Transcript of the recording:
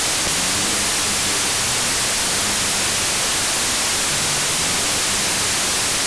(no speech)